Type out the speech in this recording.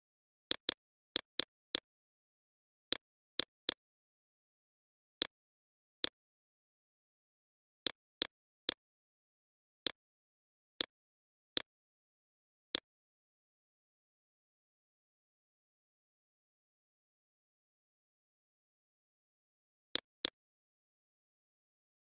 (no speech)